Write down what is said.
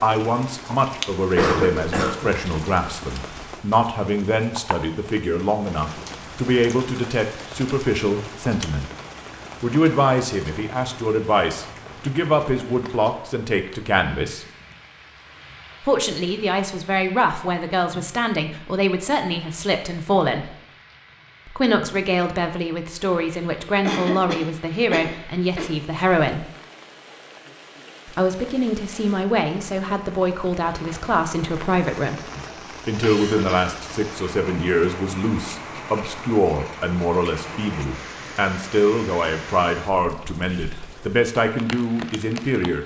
I once much overrated him as an expressional draftsman, not having then studied the figure long enough to be able to detect superficial sentiment. Would you advise him, if he asked your advice, to give up his wood blocks and take to canvas? Fortunately, the ice was very rough where the girls were standing, or they would certainly have slipped and fallen. Quinnox regaled Beverly with stories in which Grenfell Lorry was the hero and Yetive the heroine. I was beginning to see my way, so had the boy called out of his class into a private room. Until within the last 6 or 7 years was loose, obscure, and more or less feeble. And still, though I have tried hard to mend it, the best I can do is inferior